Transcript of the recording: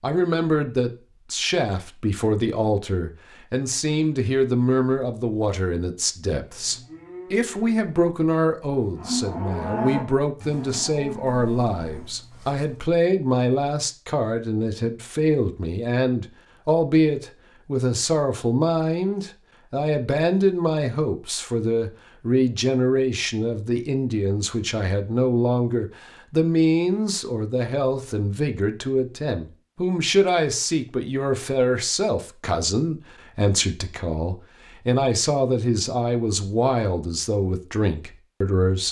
I remembered the shaft before the altar, and seemed to hear the murmur of the water in its depths. "If we have broken our oaths," said Maya, "we broke them to save our lives. I had played my last card, and it had failed me, and, albeit with a sorrowful mind, I abandoned my hopes for the regeneration of the Indians which I had no longer the means or the health and vigor to attempt." "Whom should I seek but your fair self, cousin?" answered Tikal, and I saw that his eye was wild as though with drink. Murderers.